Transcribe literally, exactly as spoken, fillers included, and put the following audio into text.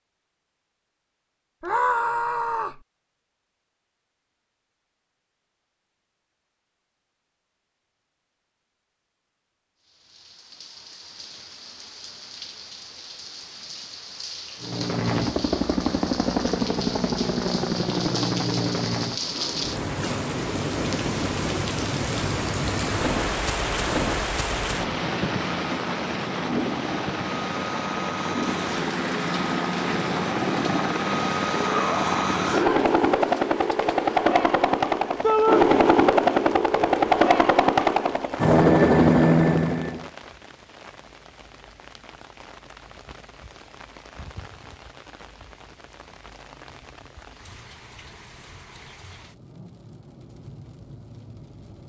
(no speech)